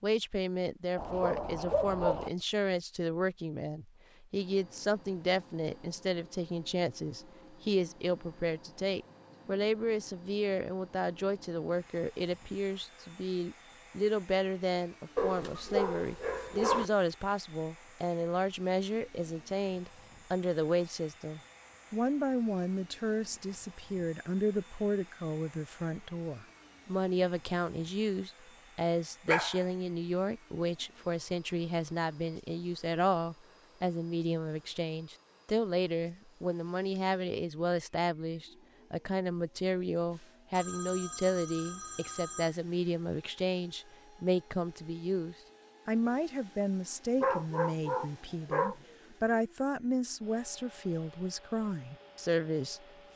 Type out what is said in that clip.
Wage payment, therefore, is a form of insurance to the working man. He gets something definite instead of taking chances he is ill prepared to take. Where labor is severe and without joy to the worker, it appears to be little better than a form of slavery. This result is possible, and in large measure is attained under the wage system. One by one, the tourists disappeared under the portico of the front door. Money of account is used, as the shilling in New York, which for a century has not been in use at all as a medium of exchange. Still later, when the money habit is well established, a kind of material having no utility except as a medium of exchange may come to be used. I might have been mistaken, the maid repeated, but I thought Miss Westerfield was crying. Service